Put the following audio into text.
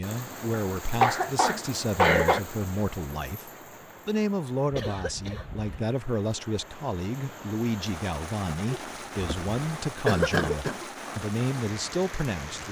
where we're past the 67 years of her mortal life, the name of Laura Bassi, like that of her illustrious colleague, Luigi Galvani, is one to conjure with, and a name that is still pronounced